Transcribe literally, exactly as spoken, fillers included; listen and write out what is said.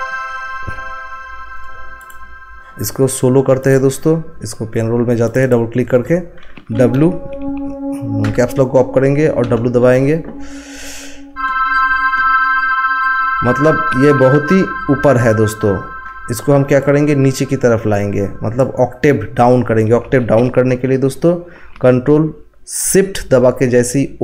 इसको सोलो करते हैं दोस्तों। इसको पेन रोल में जाते हैं, डबल क्लिक करके डब्लू कैप्स लॉक को ऑफ करेंगे और डब्लू दबाएंगे। मतलब ये बहुत ही ऊपर है दोस्तों, इसको हम क्या करेंगे नीचे की तरफ लाएंगे, मतलब ऑक्टेव डाउन करेंगे। ऑक्टेव डाउन करने के लिए दोस्तों कंट्रोल शिफ्ट दबा के जैसे ही